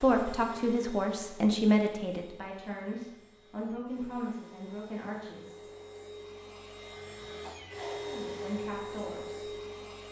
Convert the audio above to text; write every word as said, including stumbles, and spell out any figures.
Thorpe talked to his horse and she meditated, by turns, on broken promises and broken arches, and trap doors.